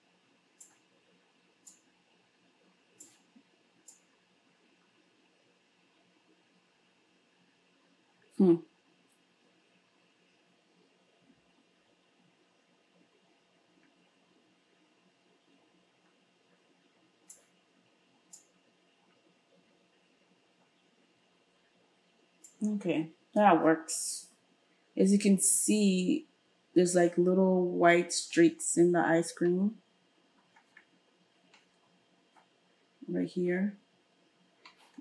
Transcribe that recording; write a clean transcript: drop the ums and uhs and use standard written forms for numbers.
Okay, that works. As you can see, there's like little white streaks in the ice cream right here.